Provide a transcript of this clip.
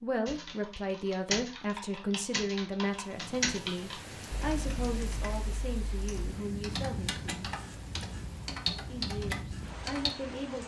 "Well," replied the other, after considering the matter attentively, "I suppose it's all the same to you whom you tell him to. These years, I have been able